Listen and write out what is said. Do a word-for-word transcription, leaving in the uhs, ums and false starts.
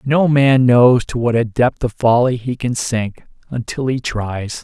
No man knows to what a depth of folly he can sink until he tries.